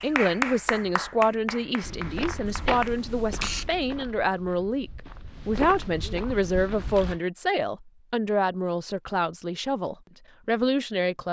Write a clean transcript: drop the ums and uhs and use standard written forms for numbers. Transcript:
England was sending a squadron to the East Indies and a squadron to the west of Spain under Admiral Leake, without mentioning the reserve of 400 sail under Admiral Sir Cloudesley Shovel, Revolutionary Club